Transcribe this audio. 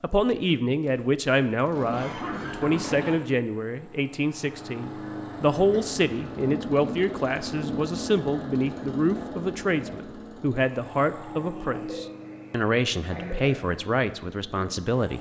Upon the evening at which I am now arrived, 22nd of January, 1816, the whole city, in its wealthier classes, was assembled beneath the roof of a tradesman who had the heart of a prince. Generation had to pay for its rights with responsibility.